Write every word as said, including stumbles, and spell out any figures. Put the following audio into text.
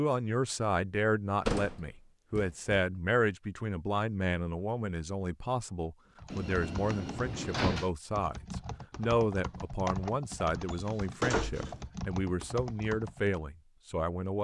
Who on your side dared not let me? Who had said marriage between a blind man and a woman is only possible when there is more than friendship on both sides? Know that upon one side there was only friendship, and we were so near to failing, so I went away.